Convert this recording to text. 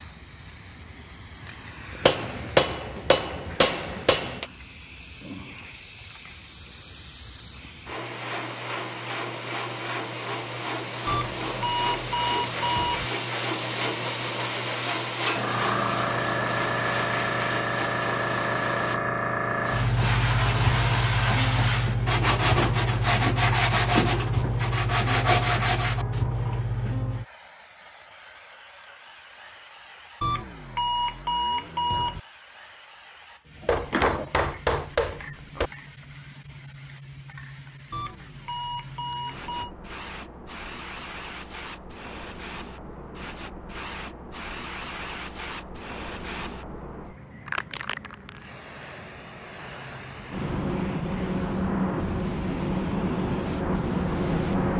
(no speech)